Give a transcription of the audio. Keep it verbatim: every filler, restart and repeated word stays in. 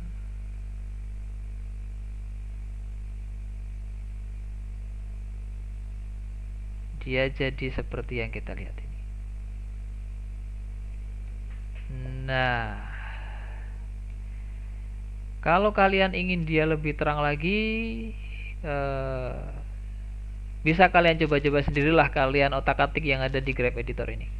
Dia jadi seperti yang kita lihat ini. Nah, kalau kalian ingin dia lebih terang lagi, eh, bisa kalian coba-coba sendirilah, kalian otak-atik yang ada di Graph Editor ini.